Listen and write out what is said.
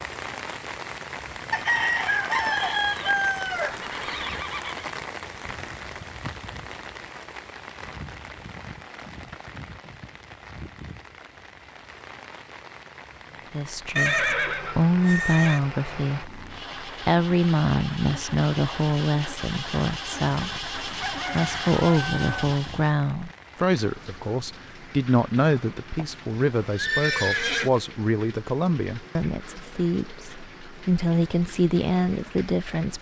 History, only biography. Every man must know the whole lesson for itself, must go over the whole ground. Fraser, of course, did not know that the peaceful river they spoke of was really the Columbia. In the midst of Thebes, until he can see the end of the difference